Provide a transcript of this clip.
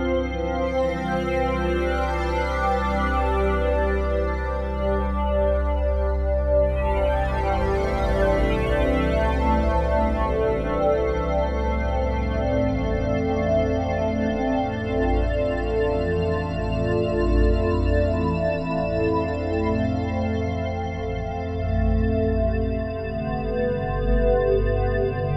(no speech)